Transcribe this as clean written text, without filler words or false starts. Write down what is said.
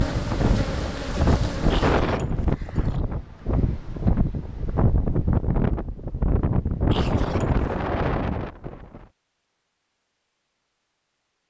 (no speech)